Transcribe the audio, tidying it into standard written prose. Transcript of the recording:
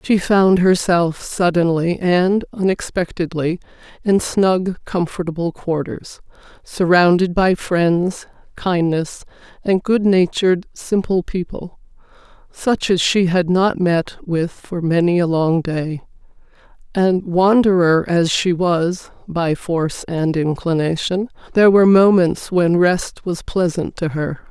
She found herself suddenly and unexpectedly in snug, comfortable quarters, surrounded by friends, kindness, and good-natured, simple people, such as she had not met with for many a long day. And wanderer as she was, by force and inclination, there were moments when rest was pleasant to her.